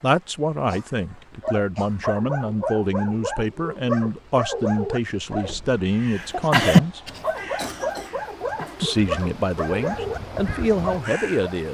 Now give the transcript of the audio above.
"That's what I think," declared Moncharmin, unfolding the newspaper and ostentatiously studying its contents. "Seizing it by the wings, and feel how heavy it is,"